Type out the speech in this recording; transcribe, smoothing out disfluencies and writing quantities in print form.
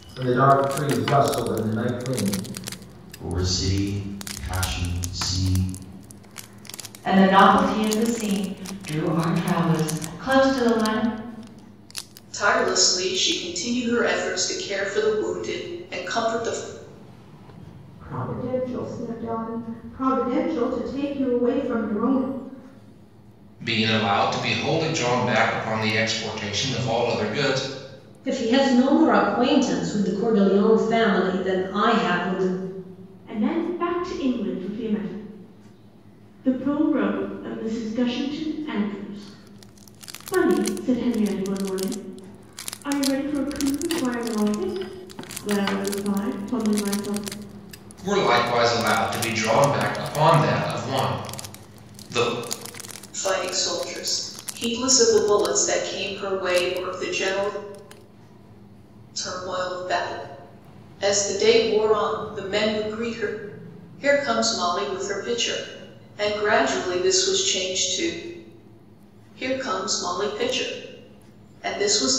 When the dark trees rustle in the night wind. Over city, passion, sea. And the novelty of the scene drew our travelers close to the land. Tirelessly, she continued her efforts to care for the wounded and comfort the providential, stepdaughter, providential to take you away from your own. Being allowed to be wholly drawn back upon the exportation of all other goods. If he has no more acquaintance with the Coeur de Lion family than I have with them. And then back to England with Plymouth. The Pearl Road of Mrs. Gushington Andrews. Funny, said Henrietta one morning. Are you ready for a coup requiring all of it? Well, I replied, pluming myself. We're likewise allowed to be drawn back upon that of one. The fighting soldiers, heedless of the bullets that came her way or of the general turmoil of battle. As the day wore on, the men would greet her. Here comes Molly with her pitcher. And gradually this was changed to, here comes Molly Pitcher. And this was